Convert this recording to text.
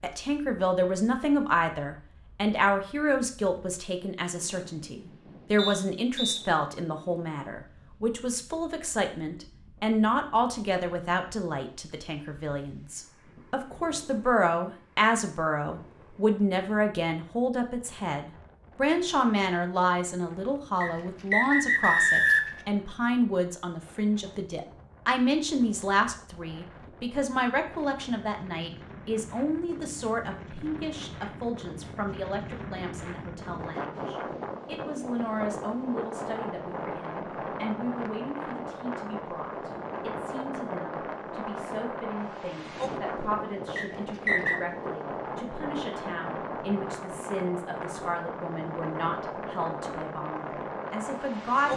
At Tankerville, there was nothing of either, and our hero's guilt was taken as a certainty. There was an interest felt in the whole matter, which was full of excitement, and not altogether without delight to the Tankervillians. Of course, the borough, as a borough, would never again hold up its head. Branshaw Manor lies in a little hollow with lawns across it and pine woods on the fringe of the dip. I mention these last three because my recollection of that night is only the sort of pinkish effulgence from the electric lamps in the hotel lounge. It was Lenora's own little study that we were in, and we were waiting for the tea to be brought. It seemed to them to be so fitting a thing that Providence should interfere directly to punish a town in which the sins of the Scarlet Woman were not held to be abominable. As if a god